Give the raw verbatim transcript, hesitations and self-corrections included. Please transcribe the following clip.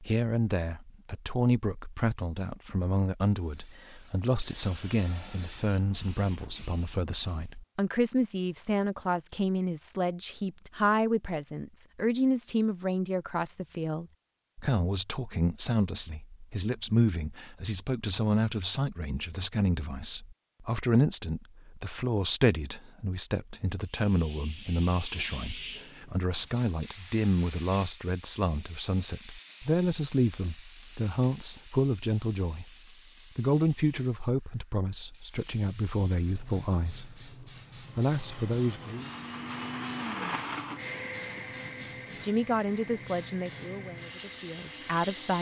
Here and there a tawny brook prattled out from among the underwood and lost itself again in the ferns and brambles upon the further side. On Christmas Eve, Santa Claus came in his sledge heaped high with presents, urging his team of reindeer across the field. Cal was talking soundlessly, his lips moving as he spoke to someone out of sight range of the scanning device. After an instant, the floor steadied and we stepped into the terminal room in the master shrine, under a skylight dim with the last red slant of sunset. There let us leave them, their hearts full of gentle joy, the golden future of hope and promise stretching out before their youthful eyes. Alas for those... Jimmy got into the sledge and they flew away over the fields, out of sight.